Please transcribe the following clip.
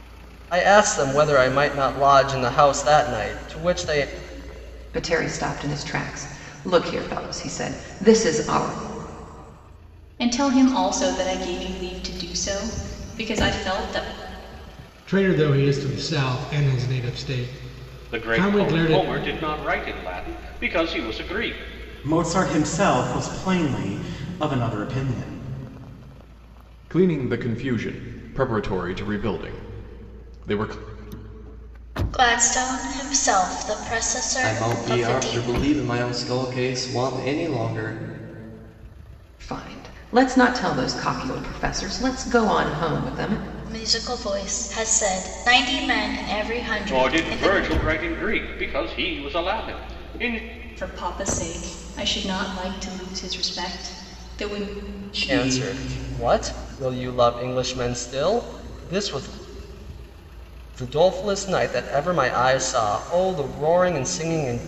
I asked them whether I might not lodge in the house that night, to which they... But Terry stopped in his tracks. "Look here, fellows," he said. "This is our war." And tell him also that I gave you leave to do so, because I felt that... Traitor though he is to the south and his native state, the great Homer did not write in Latin because he was a Greek. Mozart himself was plainly of another opinion. Cleaning the confusion, preparatory to rebuilding. They were... Gladstone himself, the predecessor of the demon. I won't be able to believe in my own skull case swamp any longer. Fine. Let's not tell those cocky old professors. Let's go on home with them. Musical voice has said 90 men in every 100. Or did Virgil write in Greek because he was a Latin? For Papa's sake, I should not like to lose his respect. That we... Answer. What? Will you love Englishmen still? This was the dolefulest night that ever my eyes saw. Oh, the roaring and singing and